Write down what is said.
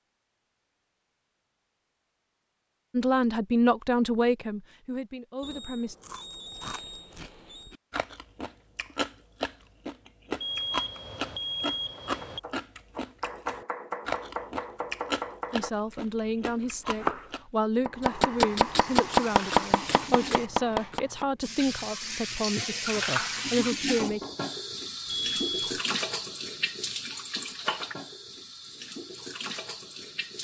Land had been knocked down to Wakeham, who had been over the premise. Himself and laying down his stick, while Luke left the room, he looked around again. "Oh dear, sir, it's hard to think of," said poor Mrs. Tulliver, a little tear making.